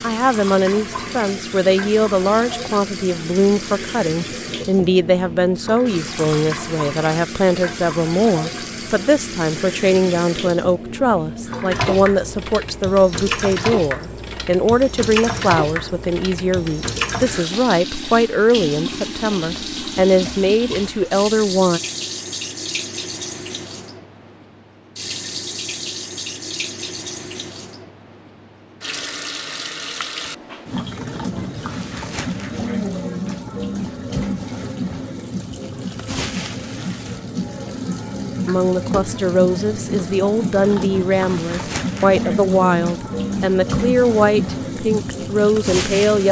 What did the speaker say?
I have them on an east fence where they yield a large quantity of bloom for cutting. Indeed, they have been so useful in this way that I have planted several more, but this time for training down to an oak trellis, like the one that supports the row of bouquet d'or, in order to bring the flowers within easier reach. This is ripe quite early in September, and is made into elder wine. Among the cluster roses is the old Dundee rambler, white of the wild, and the clear white, pink, rose, and pale yellow